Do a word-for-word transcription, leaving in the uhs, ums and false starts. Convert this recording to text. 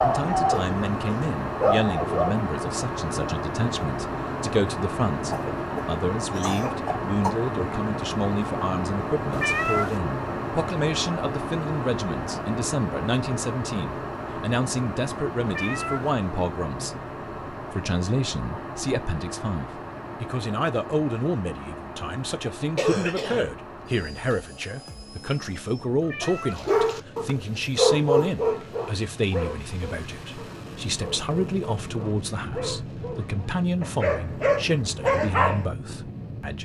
From time to time men came in, yelling for the members of such and such a detachment to go to the front. Others, relieved, wounded, or coming to Smolny for arms and equipment, poured in. Proclamation of the Finland Regiment in December nineteen seventeen, announcing desperate remedies for wine pogroms. For translation, see Appendix five. Because in either olden or medieval times such a thing couldn't have occurred. Here in Herefordshire, the country folk are all talking on it, thinking she's same on in, as if they knew anything about it. She steps hurriedly off towards the house, the companion following, Shenstone behind them both.